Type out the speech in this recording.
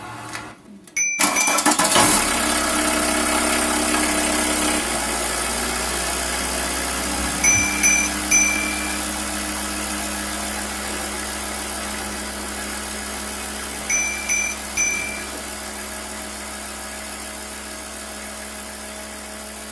(no speech)